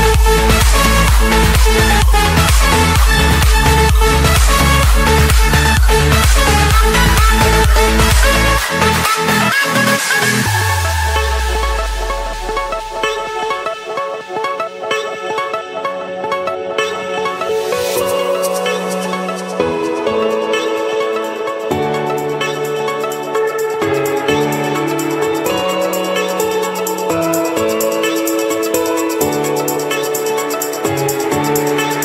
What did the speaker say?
(no speech)